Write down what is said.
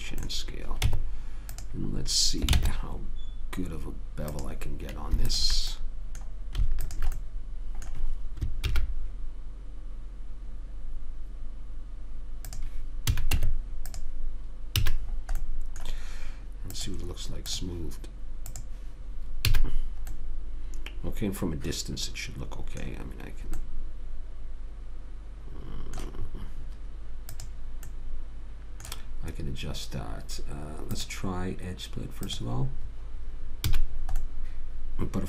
Change scale. And let's see how good of a bevel I can get on this. Let's see what it looks like smoothed. Okay, and from a distance it should look okay. I mean, I can. Adjust that. Let's try edge split first of all. But